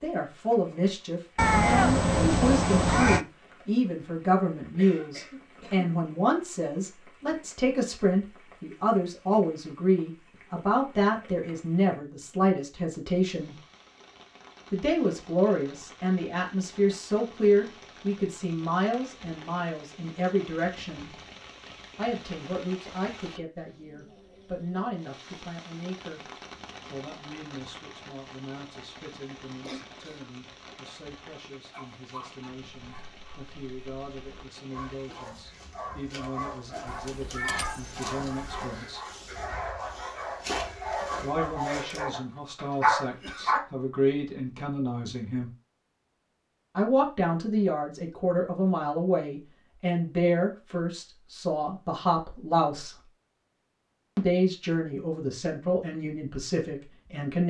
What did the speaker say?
They are full of mischief, and wisdom too, even for government mules. And when one says, "Let's take a sprint," the others always agree. About that there is never the slightest hesitation. The day was glorious, and the atmosphere so clear we could see miles and miles in every direction. I obtained what roots I could get that year, but not enough to plant an acre. Well, that nearness which marked the Martyrs fit increments of eternity was so precious in his estimation that he regarded it with some indulgence, even when it was exhibited with divine exploits. Rival nations and hostile sects have agreed in canonizing him. I walked down to the yards a quarter of a mile away, and there first saw the hop louse. A day's journey over the Central and Union Pacific and Canadian